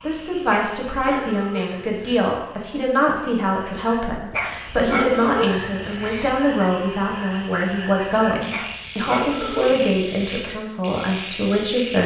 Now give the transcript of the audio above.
This advice surprised the young man a good deal, as he did not see how it could help him, but he did not answer and went down the road without knowing where he was going. He halted before the gate and took counsel as to which of the